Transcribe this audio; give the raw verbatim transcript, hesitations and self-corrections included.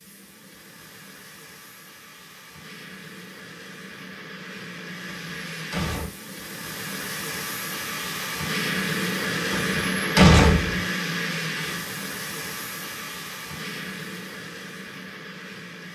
(no speech)